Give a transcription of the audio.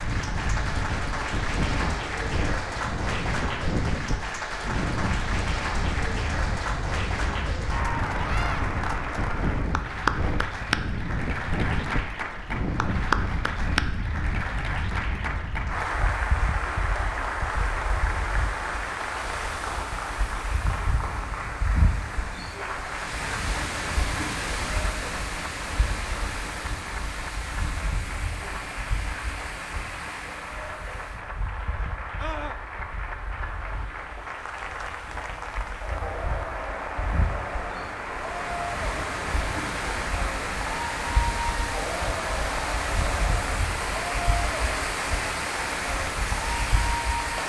(no speech)